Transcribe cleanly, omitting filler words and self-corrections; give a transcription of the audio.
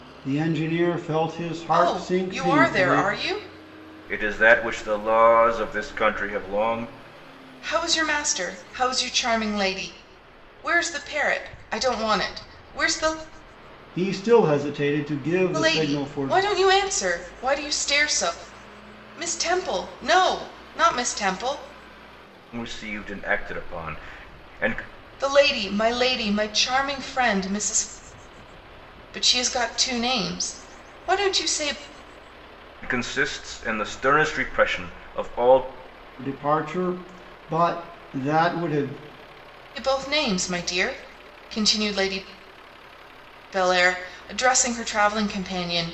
The engineer felt his heart sink painfully. You are there, are you? It is that which the laws of this country have long. How is your master? How is your charming lady? Where's the parrot? I don't want it. Where's the... He still hesitated to give the signal for... Why don't you answer? Why do you stare so? Miss Temple! No! Not Miss Temple! Received and acted upon, and... The lady, my charming friend, Mrs... But she has got 2 names. Why don't you say... It consists in the sternest repression of all... Departure, but that would have... Both names, my dear, continued Lady Belair, addressing her traveling companion.